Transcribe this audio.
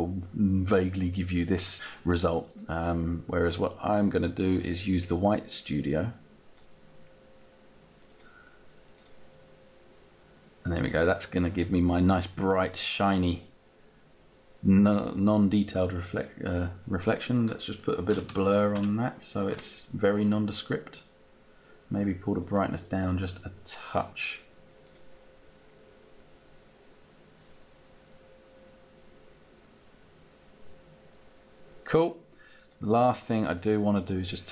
vaguely give you this result, whereas what I'm going to do is use the White Studio. And there we go, that's going to give me my nice bright shiny non-detailed reflection. Let's just put a bit of blur on that so it's very nondescript. Maybe pull the brightness down just a touch. Cool. The last thing I do want to do is just